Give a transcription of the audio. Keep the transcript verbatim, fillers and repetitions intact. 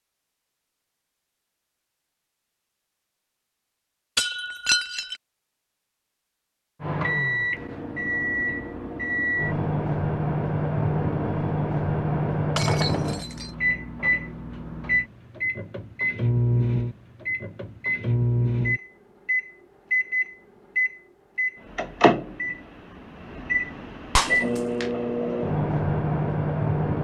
(no speech)